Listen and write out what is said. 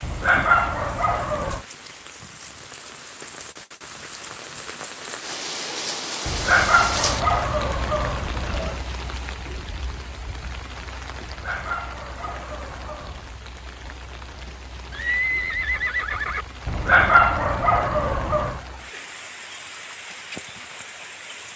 (no speech)